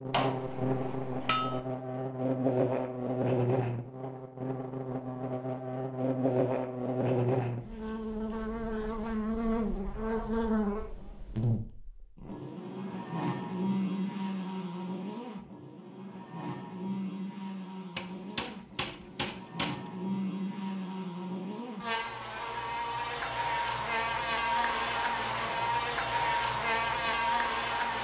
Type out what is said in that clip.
(no speech)